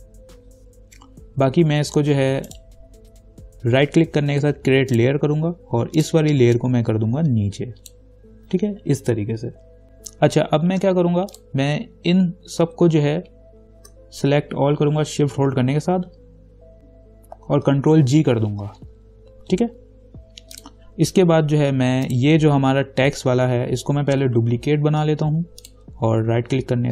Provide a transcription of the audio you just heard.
बाकी मैं इसको जो है राइट क्लिक करने के साथ क्रिएट लेयर करूंगा और इस वाली लेयर को मैं कर दूंगा नीचे, ठीक है, इस तरीके से। अच्छा, अब मैं क्या करूंगा, मैं इन सब को जो है सेलेक्ट ऑल करूंगा शिफ्ट होल्ड करने के साथ और कंट्रोल जी कर दूंगा, ठीक है। इसके बाद जो है मैं ये जो हमारा टेक्स्ट वाला है इसको मैं पहले डुप्लीकेट बना लेता हूँ और राइट क्लिक करने